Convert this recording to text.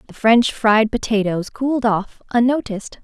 The French fried potatoes cooled off unnoticed.